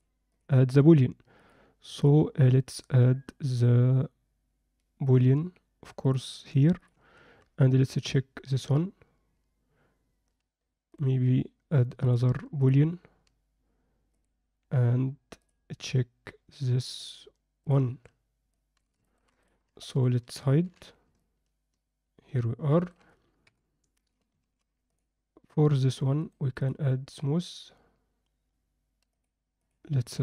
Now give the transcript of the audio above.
add the boolean. So let's add the boolean, of course, here, and let's check this one. Maybe add another boolean and check this one. So let's hide. Here we are. For this one we can add smooth. Let's